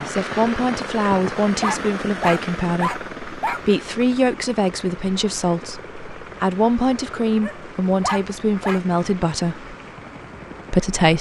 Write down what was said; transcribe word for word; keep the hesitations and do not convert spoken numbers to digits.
Sift one pint of flour with one teaspoonful of baking powder. Beat three yolks of eggs with a pinch of salt. Add one pint of cream and one tablespoonful of melted butter. Put a taste.